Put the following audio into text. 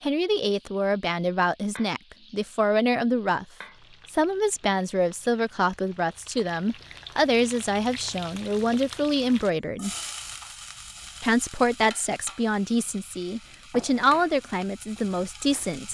Henry VIII wore a band about his neck, the forerunner of the ruff. Some of his bands were of silver cloth with ruffs to them. Others, as I have shown, were wonderfully embroidered. Transport that sex beyond decency, which in all other climates is the most decent.